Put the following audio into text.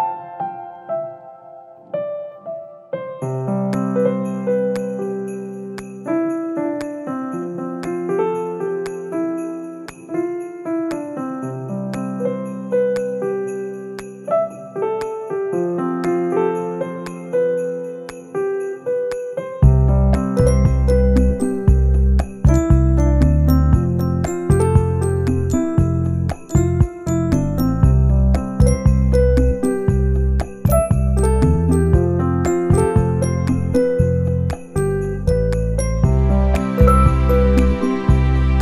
(no speech)